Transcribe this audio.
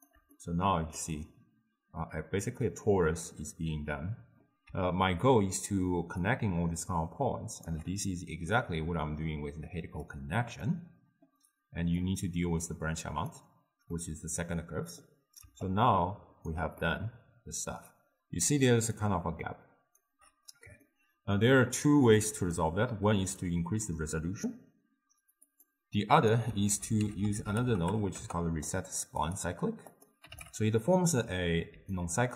So now you see basically a torus is being done. My goal is to connecting all these kind of points, and this is exactly what I'm doing with the head code connection. And you need to deal with the branch amount, which is the second curves. So now we have done the stuff. You see there's a kind of a gap. Okay. Now there are two ways to resolve that. One is to increase the resolution. The other is to use another node which is called reset spline cyclic. So it forms a non-cyclic